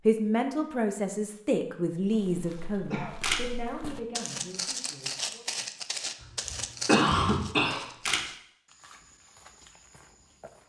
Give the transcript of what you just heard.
his mental processes thick with lees of coma. But now he began to